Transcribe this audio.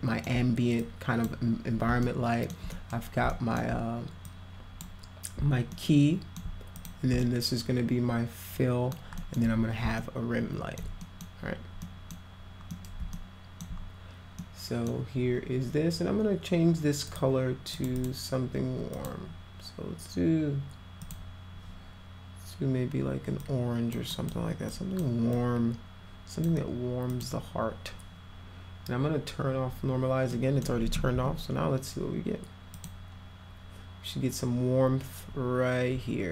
my ambient kind of environment light. I've got my my key, and then this is going to be my fill, and then I'm going to have a rim light. All right. So here is this, and I'm going to change this color to something warm. So let's do maybe like an orange or something like that, something warm, something that warms the heart. And I'm going to turn off normalize again. It's already turned off. So now let's see what we get. We should get some warmth right here.